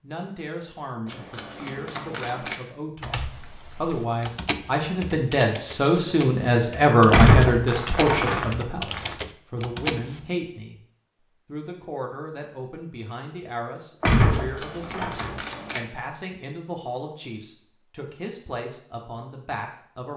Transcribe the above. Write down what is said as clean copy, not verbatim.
None dares harm me for fear of the wrath of Ottar, otherwise I should have been dead so soon as ever I entered this portion of the palace. For the women hate me. Through the corridor that opened behind the arras in the rear of the throne room, and passing into the hall of chiefs, took his place upon the back of a